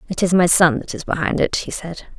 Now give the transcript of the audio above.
"It is my son that is behind it," he said.